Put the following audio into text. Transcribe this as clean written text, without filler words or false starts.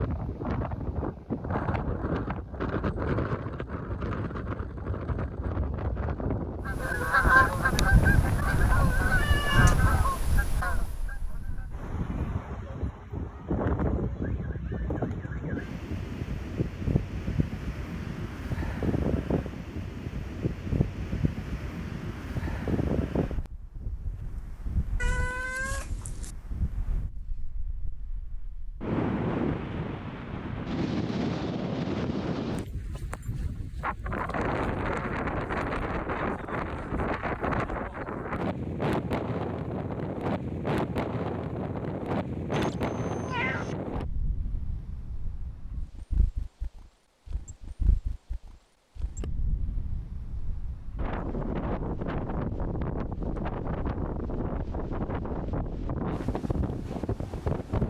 (no speech)